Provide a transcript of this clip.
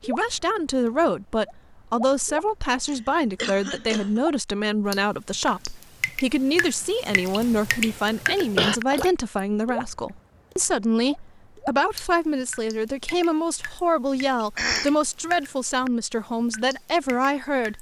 He rushed out into the road, but although several passers-by declared that they had noticed a man run out of the shop, he could neither see anyone nor could he find any means of identifying the rascal. Suddenly, about 5 minutes later, there came a most horrible yell, the most dreadful sound, Mr. Holmes, that ever I heard.